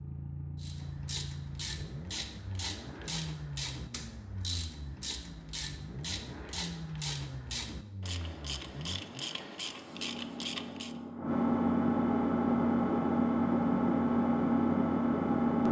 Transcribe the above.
(no speech)